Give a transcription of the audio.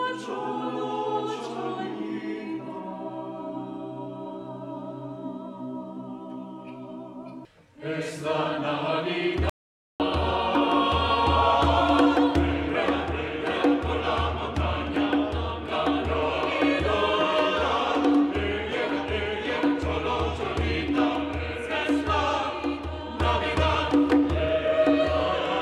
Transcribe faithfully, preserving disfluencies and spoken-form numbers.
(no speech)